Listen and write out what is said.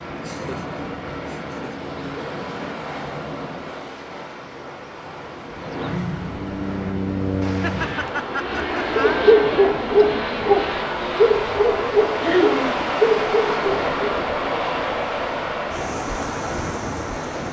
(no speech)